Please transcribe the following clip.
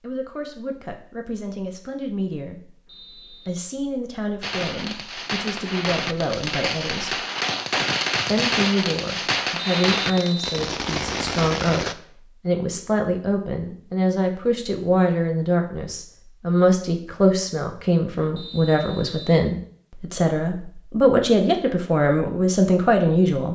It was a coarse woodcut representing a splendid meteor, as seen in the town of Flame, which was to be read below in bright letters. Then came the door, a heavy iron-studded piece of strong oak, and it was slightly open, and as I pushed it wider in the darkness, a musty, close smell came from whatever was within, etc. But what she had yet to perform was something quite unusual.